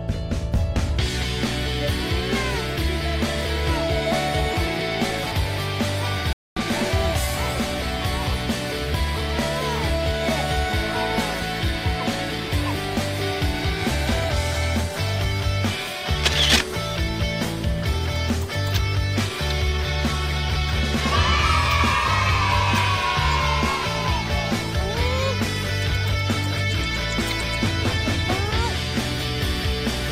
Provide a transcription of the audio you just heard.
(no speech)